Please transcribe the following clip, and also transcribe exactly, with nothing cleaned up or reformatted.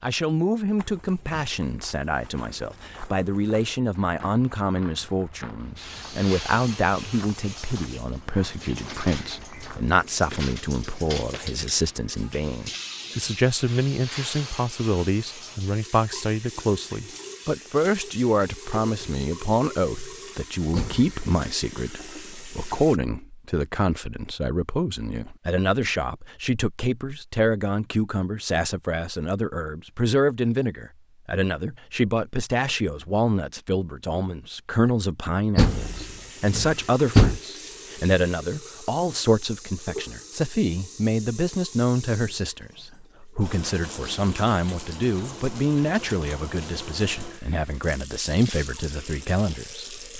I shall move him to compassion, said I to myself, by the relation of my uncommon misfortunes, and without doubt he will take pity on a persecuted prince, and not suffer me to implore his assistance in vain. He suggested many interesting possibilities, and Running Fox studied it closely. But first you are to promise me upon oath that you will keep my secret, according to the confidence I repose in you. At another shop she took capers, tarragon, cucumber, sassafras, and other herbs, preserved in vinegar. At another she bought pistachios, walnuts, filberts, almonds, kernels of pineapples, and such other fruits. And at another, all sorts of confectioner. Safie made the business known to her sisters, who considered for some time what to do, but being naturally of a good disposition, and having granted the same favor to the three calenders,